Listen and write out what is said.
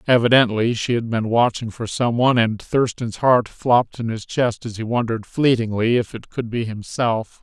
Evidently, she had been watching for someone, and Thurston's heart flopped in his chest as he wondered fleetingly if it could be himself.